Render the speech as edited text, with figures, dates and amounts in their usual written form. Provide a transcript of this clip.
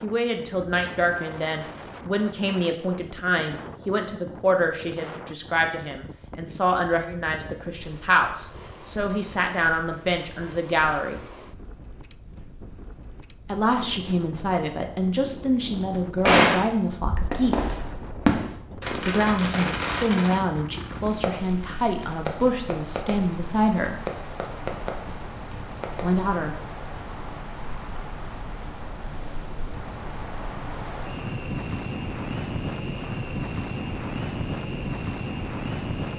He waited till night darkened, and when came the appointed time, he went to the quarter she had described to him, and saw and recognized the Christian's house. So he sat down on the bench under the gallery. At last she came in sight of it, and just then she met a girl driving a flock of geese. The ground began to spin round, and she closed her hand tight on a bush that was standing beside her. "My daughter."